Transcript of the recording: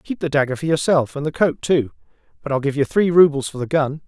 Keep the dagger for yourself and the coat too, but I'll give you 3 rubles for the gun.